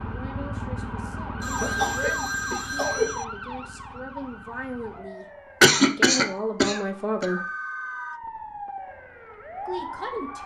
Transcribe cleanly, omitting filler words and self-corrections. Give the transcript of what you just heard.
Rhinoceros began scrubbing violently, getting all about my father. Quickly cut in